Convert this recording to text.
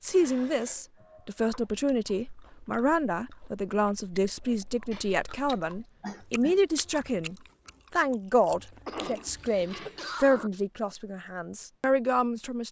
Seizing this, the first opportunity, Miranda, with a glance of displeased dignity at Caliban, immediately struck in. "Thank God!" she exclaimed, fervently clasping her hands. Her garments from